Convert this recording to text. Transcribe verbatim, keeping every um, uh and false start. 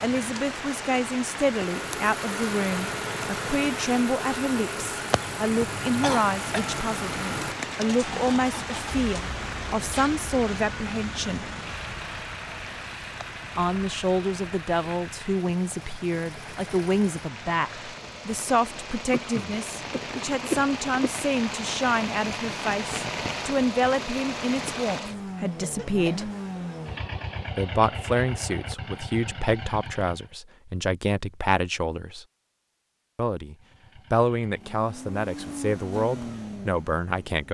Elizabeth was gazing steadily out of the room, a queer tremble at her lips, a look in her eyes which puzzled him, a look almost of fear, of some sort of apprehension. On the shoulders of the devil, two wings appeared, like the wings of a bat. The soft protectiveness, which had sometimes seemed to shine out of her face, to envelop him in its warmth, had disappeared. They bought flaring suits with huge peg-top trousers and gigantic padded shoulders. Bellowing that calisthenics would save the world? No, Bern, I can't go.